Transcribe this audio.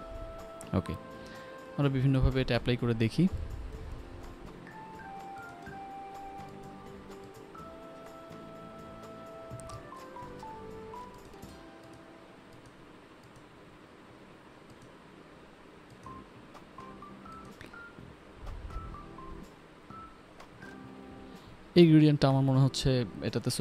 ওকে, আমরা বিভিন্নভাবে এটা অ্যাপ্লাই করে দেখি। এই গ্রেডিয়েন্টটা আমার মনে হচ্ছে এটাতে